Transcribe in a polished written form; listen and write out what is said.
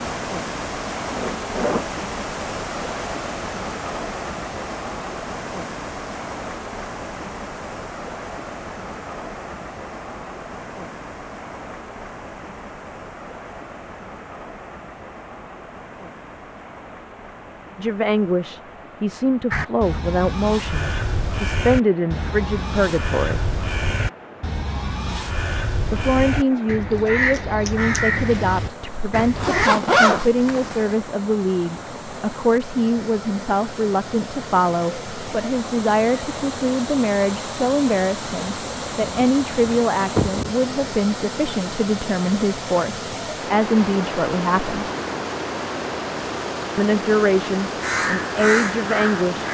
Of anguish, he seemed to float without motion, suspended in frigid purgatory. The Florentines used the weightiest arguments they could adopt to prevent the Count from quitting the service of the League, a course he was himself reluctant to follow, but his desire to conclude the marriage so embarrassed him that any trivial accident would have been sufficient to determine his course, as indeed shortly happened. Of duration, an age of anguish,